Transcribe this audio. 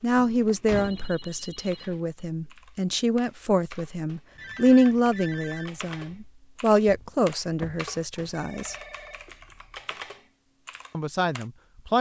Now he was there on purpose to take her with him, and she went forth with him, leaning lovingly on his arm, while yet close under her sister's eyes. Beside them,